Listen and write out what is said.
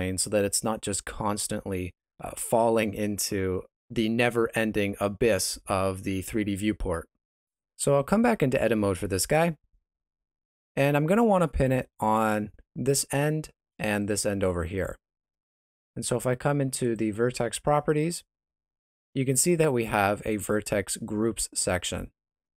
so that it's not just constantly falling into the never-ending abyss of the 3D viewport. So I'll come back into edit mode for this guy, and I'm going to want to pin it on this end and this end over here. And so if I come into the vertex properties, you can see that we have a vertex groups section.